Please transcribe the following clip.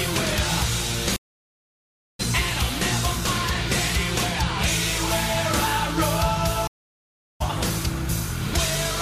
(no speech)